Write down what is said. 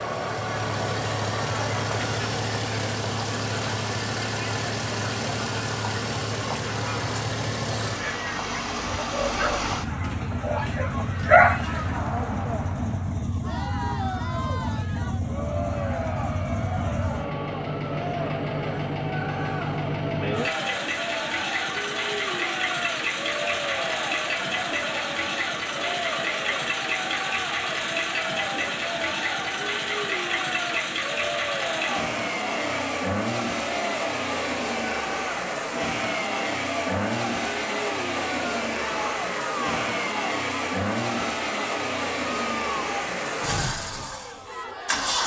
(no speech)